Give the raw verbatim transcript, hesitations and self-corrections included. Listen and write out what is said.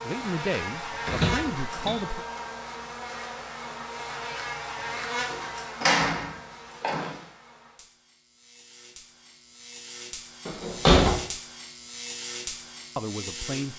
Late in the day, a friend who called a... father was a plain